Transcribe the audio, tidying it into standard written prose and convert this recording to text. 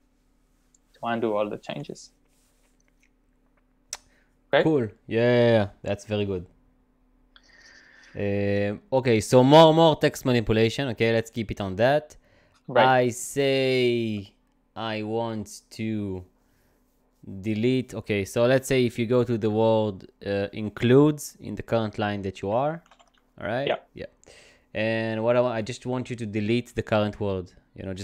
to undo all the changes. Okay? Cool. Yeah, that's very good. Okay, so more text manipulation. Okay, let's keep it on that. Right. I say I want to delete. Okay, so let's say if you go to the word includes in the current line that you are, all right? Yeah. And what I just want you to delete the current word. You know, just